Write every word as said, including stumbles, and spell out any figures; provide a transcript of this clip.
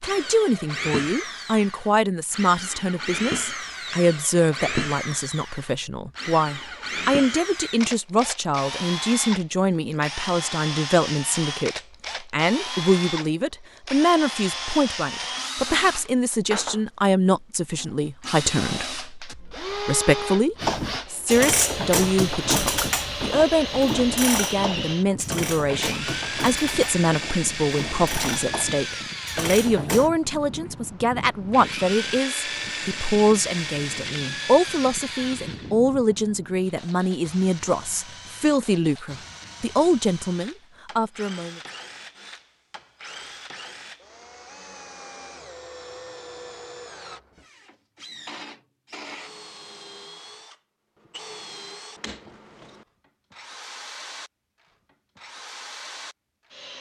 Can I do anything for you? I inquired in the smartest tone of business. I observed that politeness is not professional. Why? I endeavoured to interest Rothschild and induce him to join me in my Palestine Development Syndicate. And, will you believe it, the man refused point blank. But perhaps in this suggestion I am not sufficiently high-toned. Respectfully, Cyrus W. Hitchcock. The urbane old gentleman began with immense deliberation, as befits a man of principle when property is at stake. A lady of your intelligence must gather at once that it is... He paused and gazed at me. All philosophies and all religions agree that money is mere dross, filthy lucre. The old gentleman, after a moment...